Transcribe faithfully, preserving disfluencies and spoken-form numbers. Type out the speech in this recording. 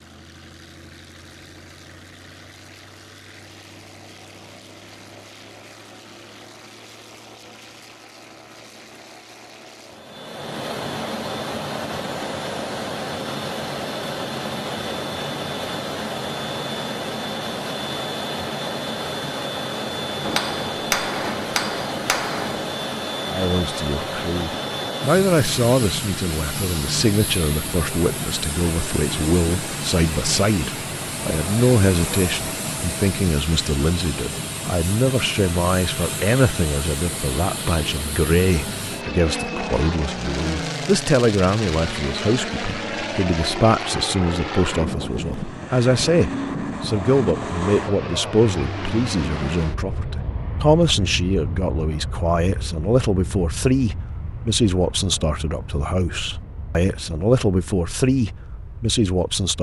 To your crew. Now that I saw the Smeaton weapon and the signature of the first witness to Gilverthwaite's will side by side, I had no hesitation in thinking as Mister Lindsay did. I had never strained my eyes for anything as I did for that badge of grey against the cloudless blue. This telegram he left for his housekeeper could be dispatched as soon as the post office was open. As I say, Sir Gilbert can make what disposal he pleases of his own property. Thomas and she had got Louise quiet, and a little before three, Missus Watson started up to the house. Quiet, and a little before three, Missus Watson started